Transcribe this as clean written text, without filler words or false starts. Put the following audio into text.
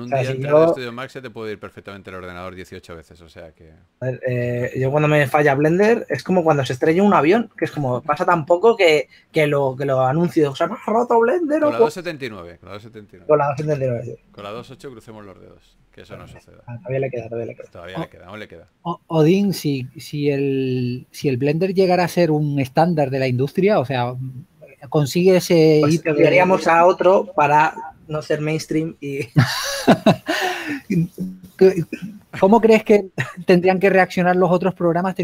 Un día antes del Studio Max se te puede ir perfectamente el ordenador 18 veces, o sea que... yo cuando me falla Blender es como cuando se estrella un avión, que es como pasa tan poco que lo anuncio. O sea, me ha roto Blender. Con la 279. Con la 279, sí. Con la 2.8 crucemos los dedos, que eso no suceda. Todavía le queda. Aún le queda. Odín, si el Blender llegara a ser un estándar de la industria, o sea, consigue ese... Pues cambiaríamos a otro para no ser mainstream y... ¿Cómo crees que tendrían que reaccionar los otros programas